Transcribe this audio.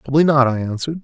Probably not, I answered.